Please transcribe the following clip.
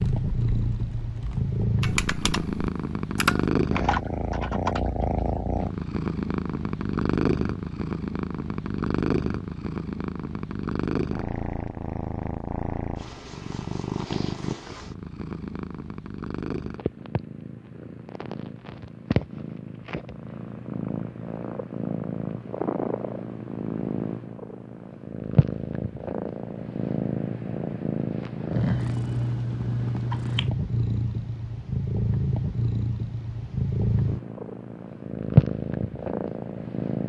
(no speech)